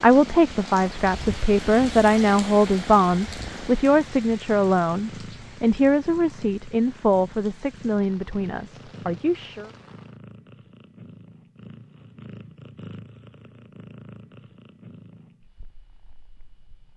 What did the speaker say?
I will take the 5 scraps of paper that I now hold as bonds, with your signature alone, and here is a receipt in full for the $6 million between us. Are you sure?